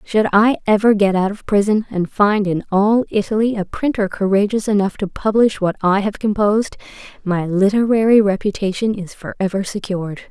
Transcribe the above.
Should I ever get out of prison and find in all Italy a printer courageous enough to publish what I have composed, my literary reputation is forever secured.